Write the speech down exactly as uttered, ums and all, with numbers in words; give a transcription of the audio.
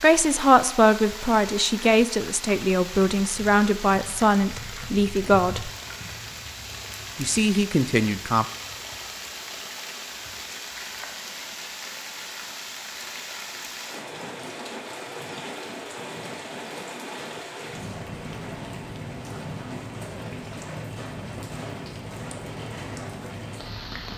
Grace's heart swelled with pride as she gazed at the stately old building surrounded by its silent, leafy guard. You see, he continued comp-